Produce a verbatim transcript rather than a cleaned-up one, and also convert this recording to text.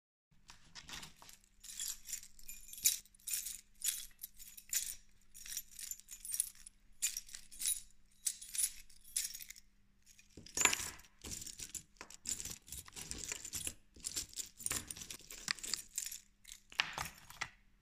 (no speech)